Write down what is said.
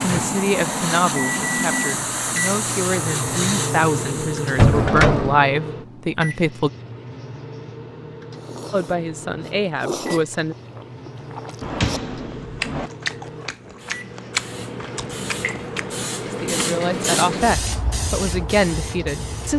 in the city of Kanavu was captured. No fewer than 3,000 prisoners were burned alive. The unfaithful, followed by his son Ahab, who was sent. The Israelites at Aphek, but was again defeated.